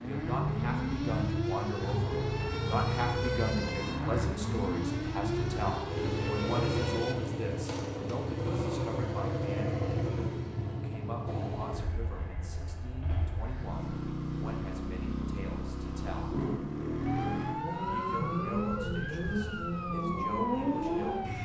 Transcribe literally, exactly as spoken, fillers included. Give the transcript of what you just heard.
You know, not have begun to wander over it, not have begun to carry pleasant stories it has to tell, when one is as old as this, the milk it was discovered by a man from Italy who came up the Amazon River in sixteen twenty-one, one has many tales to tell. If you don't know what today's show is, it's Joe English Hill